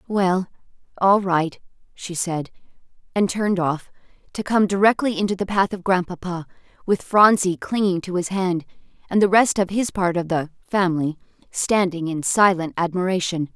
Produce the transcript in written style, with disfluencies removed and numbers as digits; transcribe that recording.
"Well, all right," she said, and turned off, to come directly into the path of Grandpapa, with Phronsie clinging to his hand, and the rest of his part of the family standing in silent admiration.